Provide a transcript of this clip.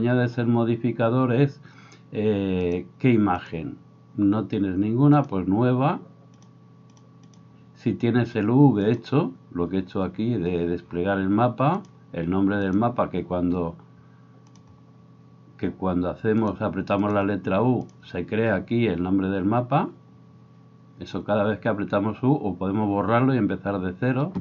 añades el modificador es ¿qué imagen? No tienes ninguna, pues nueva. Si tienes el UV hecho, lo que he hecho aquí de desplegar el mapa, el nombre del mapa que cuando apretamos la letra U se crea aquí el nombre del mapa. Eso cada vez que apretamos U o podemos borrarlo y empezar de cero.